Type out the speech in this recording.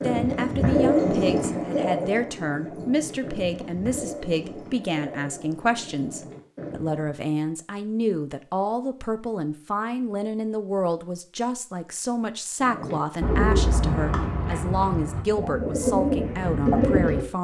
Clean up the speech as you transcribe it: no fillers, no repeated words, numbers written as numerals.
Then, after the young pigs had had their turn, Mr. Pig and Mrs. Pig began asking questions. At Letter of Anne's, I knew that all the purple and fine linen in the world was just like so much sackcloth and ashes to her, as long as Gilbert was sulking out on a prairie farm.